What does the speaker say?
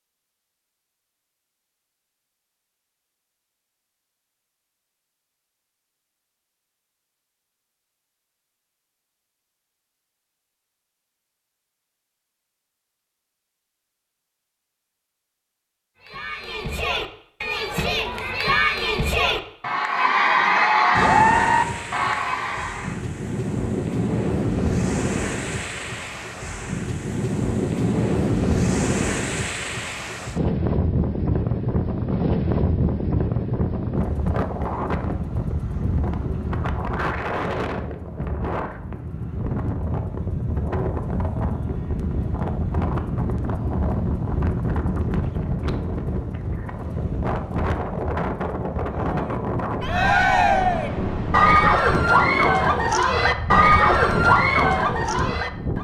(no speech)